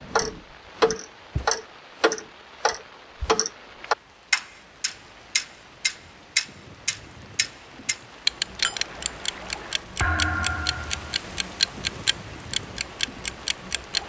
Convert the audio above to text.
(no speech)